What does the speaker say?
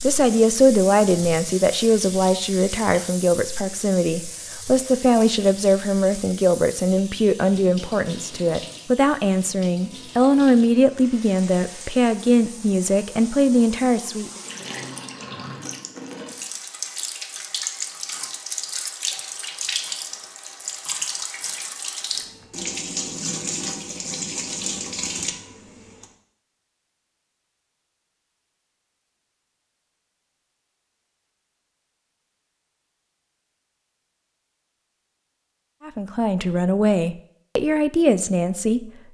This idea so delighted Nancy that she was obliged to retire from Gilbert's proximity, lest the family should observe her mirth in Gilbert's and impute undue importance to it. Without answering, Eleanor immediately began the Peer Gynt music and played the entire suite. Half inclined to run away. Get your ideas, Nancy.